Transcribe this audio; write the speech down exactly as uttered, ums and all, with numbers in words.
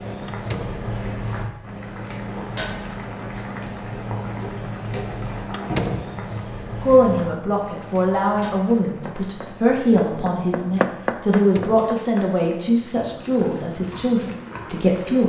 calling him a blockhead for allowing a woman to put her heel upon his neck till he was brought to send away two such jewels as his children to get fuel.